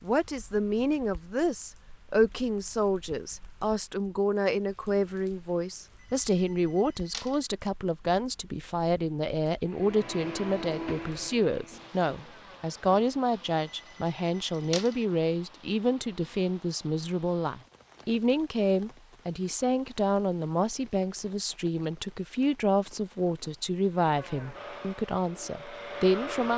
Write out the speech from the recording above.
"What is the meaning of this, O King's soldiers?" asked Umgona in a quavering voice. Mr. Henry Waters caused a couple of guns to be fired in the air in order to intimidate their pursuers. "No, as God is my judge, my hand shall never be raised even to defend this miserable life." Evening came, and he sank down on the mossy banks of a stream and took a few draughts of water to revive him. No one could answer. Then from